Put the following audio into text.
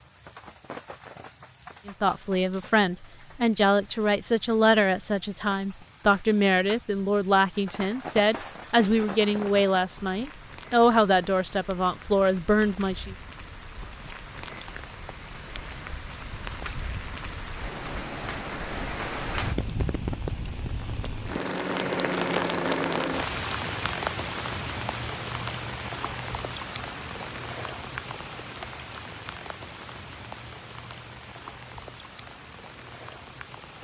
thoughtfully of a friend. Angelic to write such a letter at such a time. Dr. Meredith and Lord Lackington said, as we were getting away last night. Oh, how that doorstep of Aunt Flora's burned my cheek.